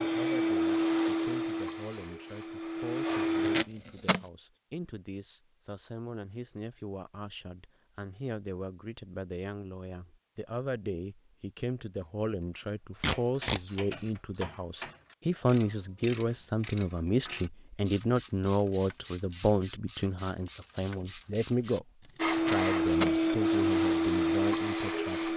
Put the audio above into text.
Into this, Sir Simon and his nephew were ushered, and here they were greeted by the young lawyer. The other day, he came to the hall and tried to force his way into the house. He found Mrs. Gilroy something of a mystery and did not know what was the bond between her and Sir Simon. "Let me go," cried the man, thinking he had been drawn into a trap.